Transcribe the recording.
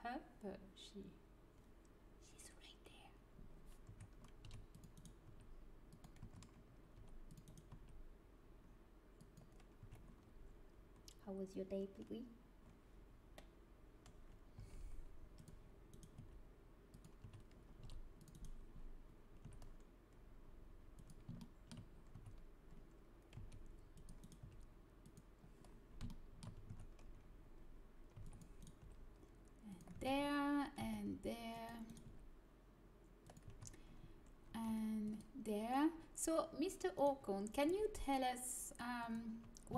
She's right there. How was your day, Bluey? There and there and there. So Mr. Orcon, can you tell us